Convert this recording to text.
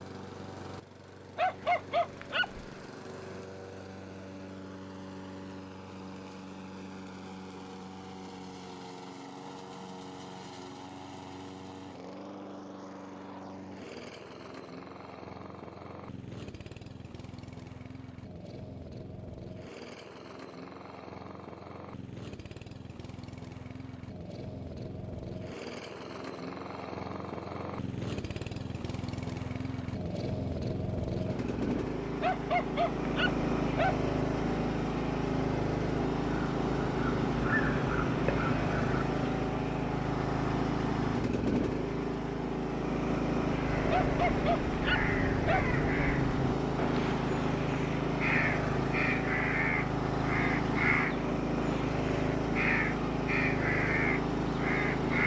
(no speech)